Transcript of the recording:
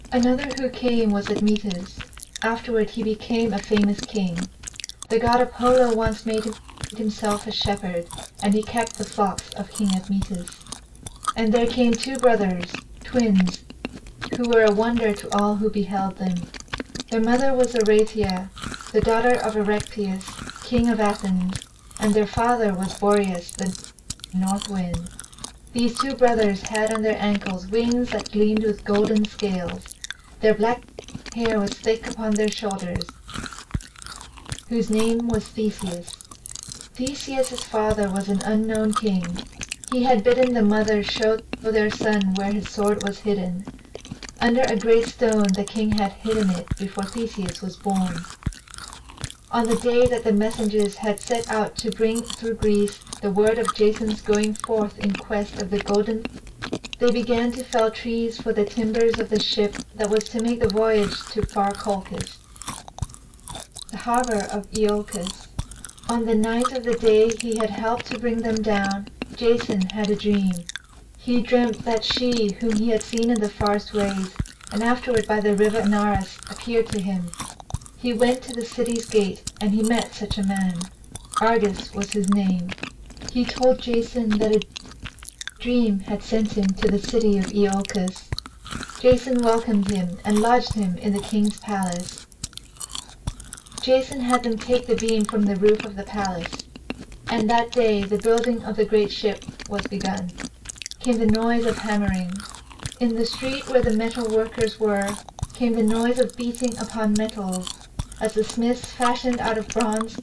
Another who came was Admetus. Afterward he became a famous king. The god Apollo once made himself a shepherd, and he kept the flocks of King Admetus. And there came 2 brothers, twins, who were a wonder to all who beheld them. Their mother was Aratia, the daughter of Erechtheus, king of Athens, and their father was Boreas, the north wind. These 2 brothers had on their ankles wings that gleamed with golden scales. Their black hair was thick upon their shoulders, whose name was Theseus. Theseus's father was an unknown king. He had bidden the mother show their son where his sword was hidden. Under a great stone the king had hidden it before Theseus was born. On the day that the messengers had set out to bring through Greece the word of Jason's going forth in quest of the golden, they began to fell trees for the timbers of the ship that was to make the voyage to far Colchis, the harbor of Iolcus. On the night of the day he had helped to bring them down, Jason had a dream. He dreamt that she, whom he had seen in the forest ways, and afterward by the river Naras, appeared to him. He went to the city's gate, and he met such a man. Argus was his name. He told Jason that a dream had sent him to the city of Iolcus. Jason welcomed him and lodged him in the king's palace. Jason had them take the beam from the roof of the palace, and that day the building of the great ship was begun. Came the noise of hammering. In the street where the metal workers were, came the noise of beating upon metals, as the smiths fashioned out of bronze